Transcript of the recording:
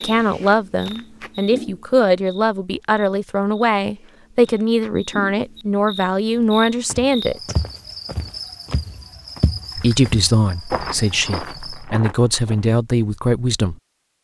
cannot love them, and if you could, your love would be utterly thrown away. They could neither return it, nor value, nor understand it. Egypt is thine, said she, and the gods have endowed thee with great wisdom.